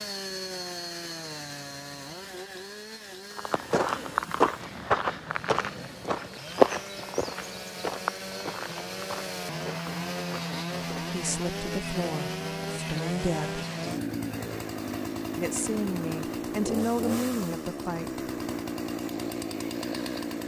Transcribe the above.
He slipped to the floor, stone dead. It's seeing me, and to know the meaning of the fight.